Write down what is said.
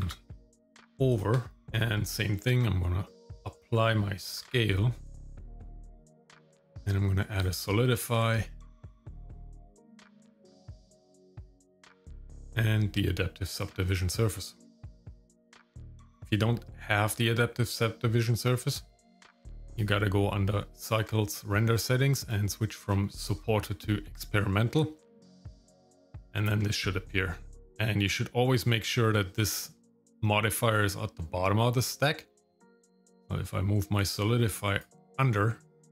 over, and same thing, I'm gonna apply my scale, and I'm gonna add a solidify and the adaptive subdivision surface. If you don't have the adaptive subdivision surface, you gotta go under Cycles Render Settings and switch from Supported to Experimental. And then this should appear. And you should always make sure that this modifier is at the bottom of the stack. So if I move my solidify under,